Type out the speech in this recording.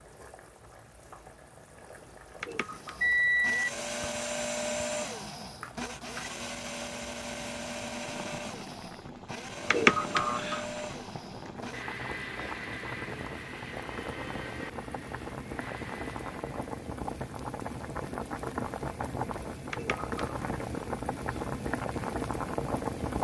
(no speech)